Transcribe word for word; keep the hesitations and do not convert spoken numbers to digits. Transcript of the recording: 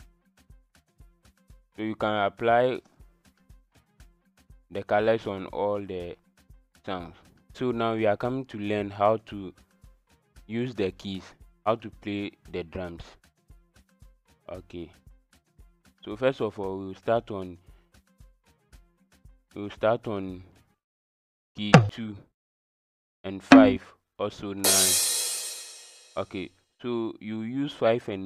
So you can apply the colors on all the sounds. So now we are coming to learn how to use the keys, how to play the drums. Okay, so first of all we'll start on we'll start on key two and five, also nine. Okay, so you use five and